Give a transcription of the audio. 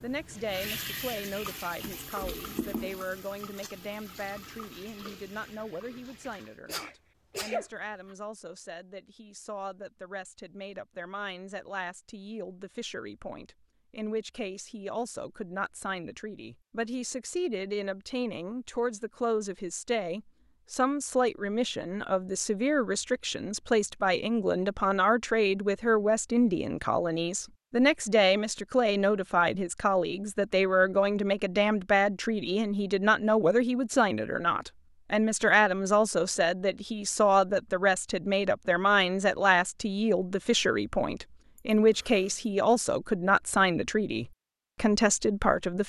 The next day, Mr. Clay notified his colleagues that they were going to make a damned bad treaty, and he did not know whether he would sign it or not. And Mr. Adams also said that he saw that the rest had made up their minds at last to yield the fishery point, in which case he also could not sign the treaty. But he succeeded in obtaining, towards the close of his stay, some slight remission of the severe restrictions placed by England upon our trade with her West Indian colonies. The next day, Mr. Clay notified his colleagues that they were going to make a damned bad treaty, and he did not know whether he would sign it or not. And Mr. Adams also said that he saw that the rest had made up their minds at last to yield the fishery point, in which case he also could not sign the treaty. Contested part of the